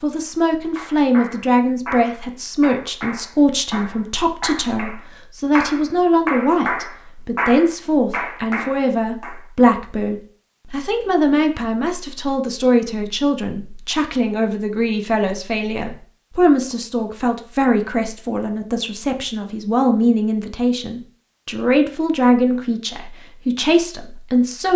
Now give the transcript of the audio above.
for the smoke and flame of the dragon's breath had smirched and scorched him from top to toe, so that he was no longer white, but thenceforth and forever Blackbird. I think Mother Magpie must have told the story to her children, chuckling over the greedy fellow's failure. Poor Mr. Stork felt very crestfallen at this reception of his well-meaning invitation. Dreadful dragon creature, who chased him, and so